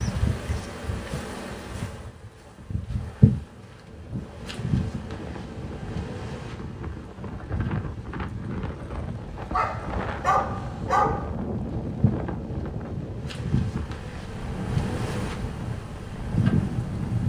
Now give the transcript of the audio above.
(no speech)